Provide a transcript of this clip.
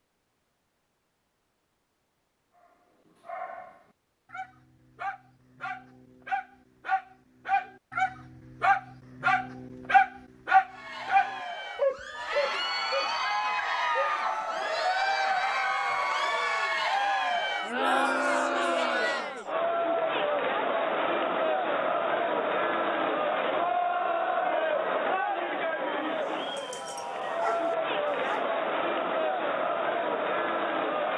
(no speech)